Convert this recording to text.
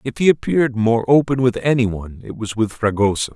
If he appeared more open with anyone, it was with Fragoso.